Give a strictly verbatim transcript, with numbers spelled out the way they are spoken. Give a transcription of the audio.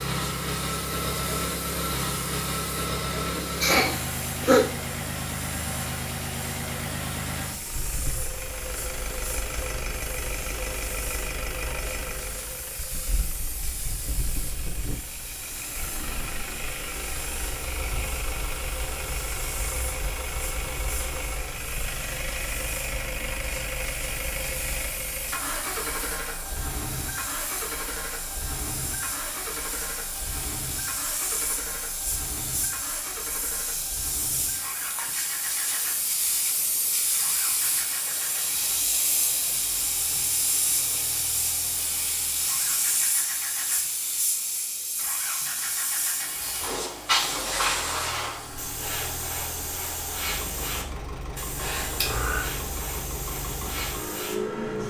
(no speech)